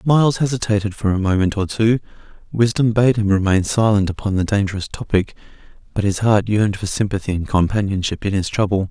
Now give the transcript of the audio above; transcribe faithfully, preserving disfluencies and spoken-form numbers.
Miles hesitated for a moment or two. Wisdom bade him remain silent upon the dangerous topic, but his heart yearned for sympathy and companionship in his trouble.